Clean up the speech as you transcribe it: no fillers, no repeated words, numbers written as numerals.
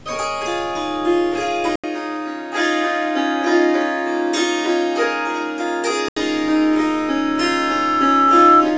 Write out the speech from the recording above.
(no speech)